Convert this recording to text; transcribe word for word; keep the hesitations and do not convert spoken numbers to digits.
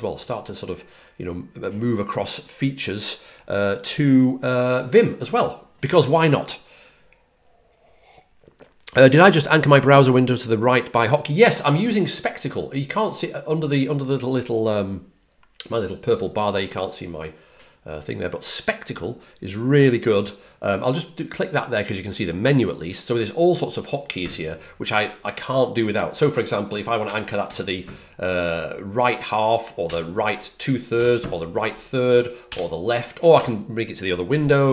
well, start to sort of, you know, move across features uh, to uh, Vim as well, because why not? Uh, did I just anchor my browser window to the right by hotkey? Yes, I'm using Spectacle. You can't see under the under the little, little um, my little purple bar there. You can't see my uh, thing there, but Spectacle is really good. Um, I'll just do, click that there because you can see the menu at least. So there's all sorts of hotkeys here, which I, I can't do without. So for example, if I want to anchor that to the uh, right half or the right two thirds or the right third or the left, or I can bring it to the other window.